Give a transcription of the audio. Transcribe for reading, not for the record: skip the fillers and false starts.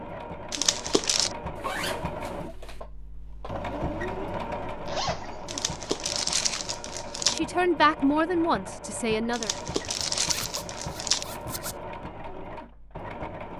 She turned back more than once to say another.